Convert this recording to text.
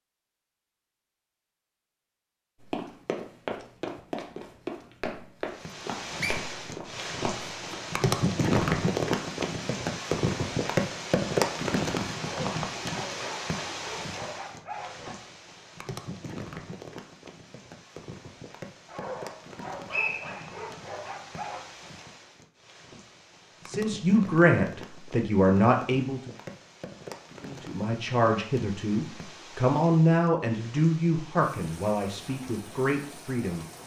Since you grant that you are not able to my charge hitherto, come on now, and do you hearken while I speak with great freedom.